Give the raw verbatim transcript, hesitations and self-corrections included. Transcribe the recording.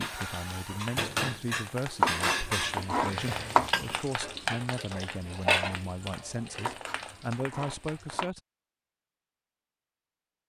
that I made in meant to include the verses in this Christian version. Of course, I never make any when I'm in my right senses, and that I spoke of certain